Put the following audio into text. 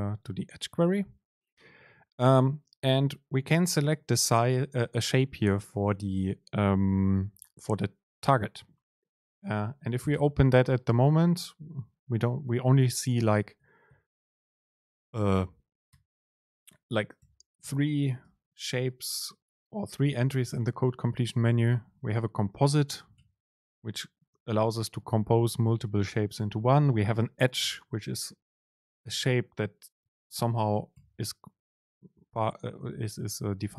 to the edge query. And we can select the size, a shape here for the target. And if we open that at the moment, we only see like 3 shapes or 3 entries in the code completion menu. We have a composite, which allows us to compose multiple shapes into one. We have an edge, which is a shape that somehow is defined